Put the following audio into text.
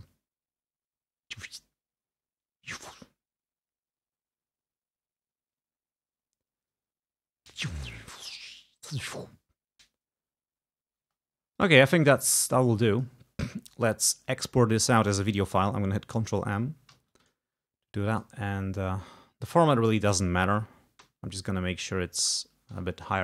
Okay, I think that will do. Let's export this out as a video file. I'm going to hit Ctrl-M, do that, and the format really doesn't matter. I'm just going to make sure it's a bit higher